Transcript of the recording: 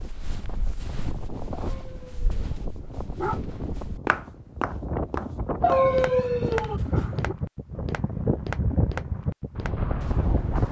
(no speech)